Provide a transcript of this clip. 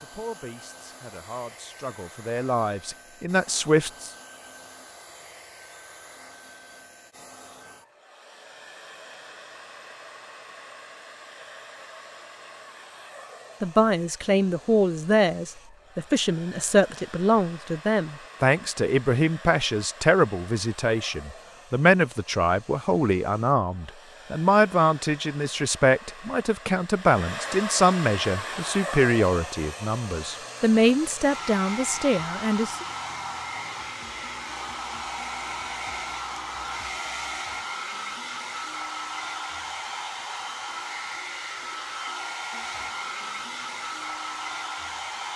The poor beasts had a hard struggle for their lives in that swift The buyers claim the hall is theirs. The fishermen assert that it belongs to them. Thanks to Ibrahim Pasha's terrible visitation, the men of the tribe were wholly unarmed, and my advantage in this respect might have counterbalanced in some measure the superiority of numbers. The maiden stepped down the stair and